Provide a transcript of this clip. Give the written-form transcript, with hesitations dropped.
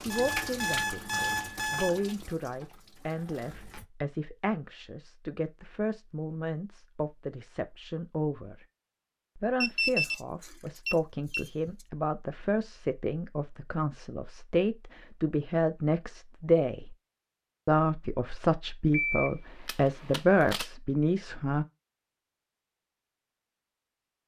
He walked in rapidly, bowing to right and left, as if anxious to get the first moments of the reception over. Baron Firhoff was talking to him about the first sitting of the Council of State to be held next day. The party of such people as the birds beneath her